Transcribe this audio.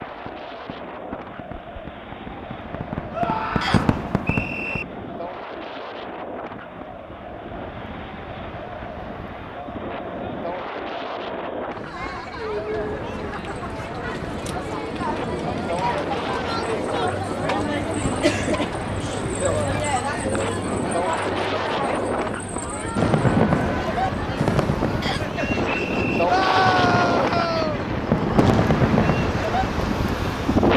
(no speech)